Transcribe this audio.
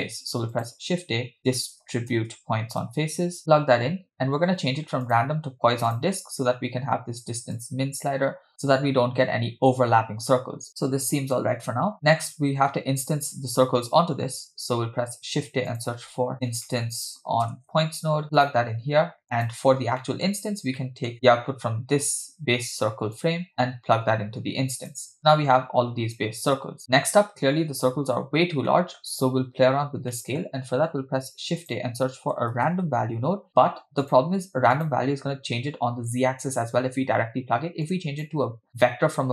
face. So we'll press Shift-A, distribute points on faces, plug that in, and we're going to change it from random to Poisson disk so that we can have this distance min slider so that we don't get any overlapping circles. So this seems all right for now. Next, we have to instance the circles onto this. So we'll press Shift-A and search for instance on points node, plug that in here. And for the actual instance, we can take the output from this base circle frame and plug that into the instance. Now we have all of these base circles. Next up, clearly the circles are way too large, so we'll play around with the scale, and for that we'll press Shift-A and search for a random value node. But the problem is a random value is going to change it on the z-axis as well if we directly plug it. If we change it to a vector from